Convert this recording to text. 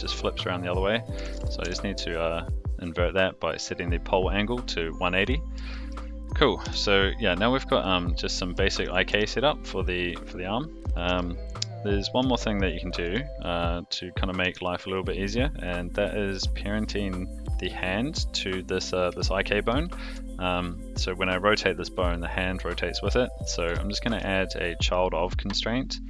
just flips around the other way. So I just need to invert that by setting the pole angle to 180. Cool. So yeah, now we've got just some basic IK setup for the arm. There's one more thing that you can do to kind of make life a little bit easier, and that is parenting the hand to this IK bone. So when I rotate this bone, the hand rotates with it. So I'm just going to add a child of constraint